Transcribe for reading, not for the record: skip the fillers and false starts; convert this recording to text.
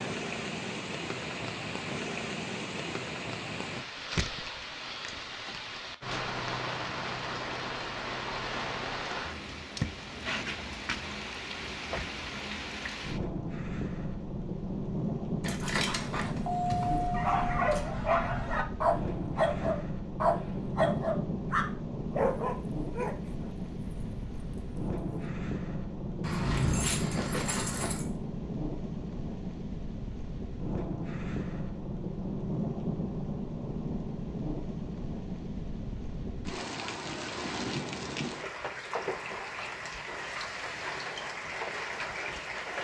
(no speech)